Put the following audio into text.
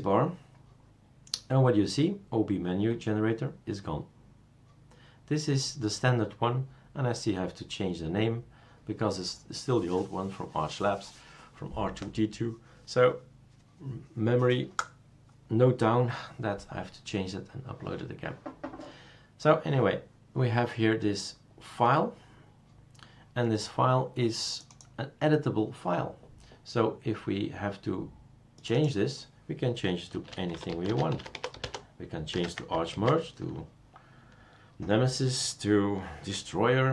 bar, and what you see, OB menu generator is gone. This is the standard one, and I still have to change the name because it's still the old one from Arch Labs, from R2D2. So memory, note down that I have to change it and upload it again. So anyway, we have here this file, and this file is an editable file. So if we have to change this, we can change it to anything we want. We can change to Arch Merge, to Nemesis, to Destroyer.